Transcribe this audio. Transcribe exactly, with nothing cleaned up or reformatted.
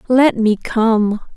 Let me come.